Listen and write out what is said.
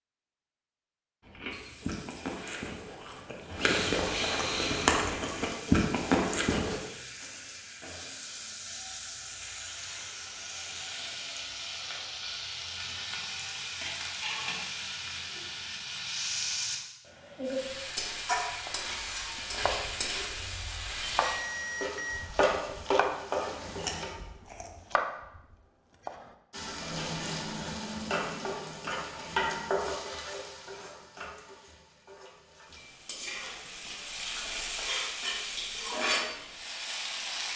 (no speech)